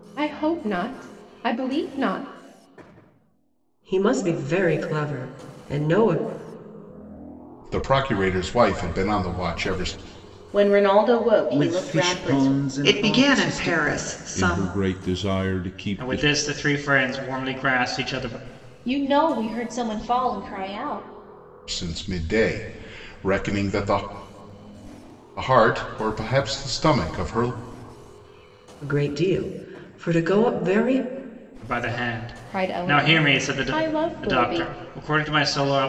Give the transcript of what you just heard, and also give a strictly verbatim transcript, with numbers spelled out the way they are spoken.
I hope not. I believe not. He must be very clever, and know it. The procurator's wife had been on the watch ever since. When Ronaldo woke, he With looked round for his... It began in Paris, some... In great desire to keep... And with this, the three friends warmly grasped each other. You know we heard someone fall and cry out. Since midday, reckoning that the... the heart, or perhaps the stomach of her... A great deal. For to go up very... By the hand. Cried Ellen. Now hear me, said the, do the doctor. According to my solo